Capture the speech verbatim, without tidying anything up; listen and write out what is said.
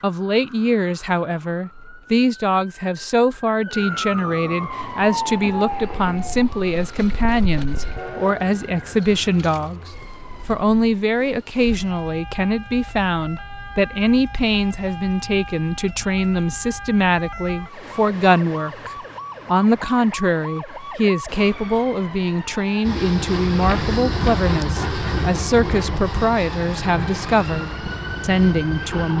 Of late years, however, these dogs have so far degenerated as to be looked upon simply as companions or as exhibition dogs, for only very occasionally can it be found that any pains have been taken to train them systematically for gun work. On the contrary, he is capable of being trained into remarkable cleverness, as circus proprietors have discovered, sending to a